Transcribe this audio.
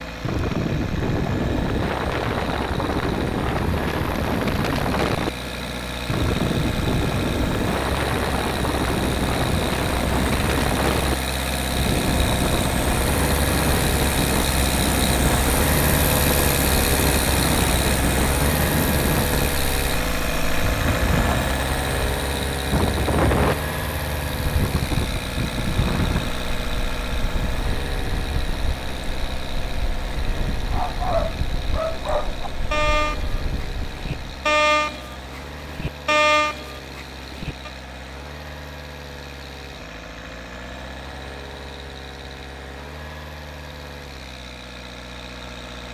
(no speech)